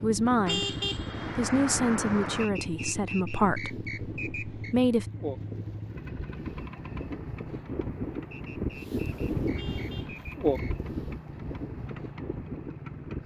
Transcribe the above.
It was mine. His new sense of maturity set him apart. Made of...